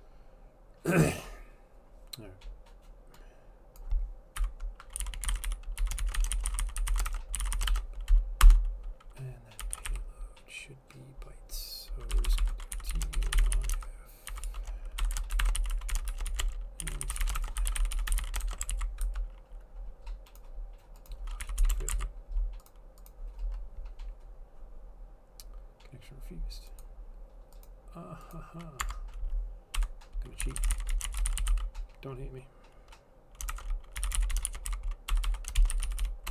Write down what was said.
Right. And then payload should be bytes. So we're just going to do TU-log F. Connection refused. Gonna cheat. Don't hate me.